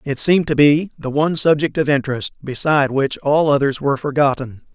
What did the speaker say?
It seemed to be the one subject of interest beside which all others were forgotten.